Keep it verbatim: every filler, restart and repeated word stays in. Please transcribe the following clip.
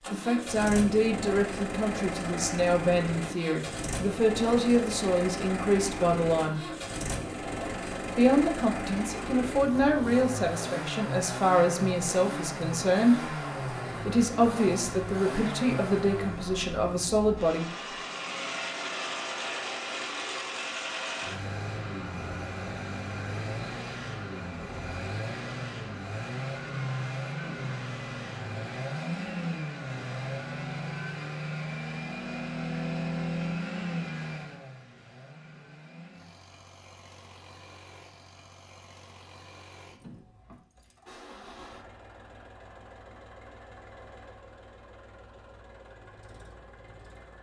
The facts are indeed directly contrary to this now abandoned theory. The fertility of the soil is increased by the lime. Beyond the competence, it can afford no real satisfaction as far as mere self is concerned. It is obvious that the rapidity of the decomposition of a solid body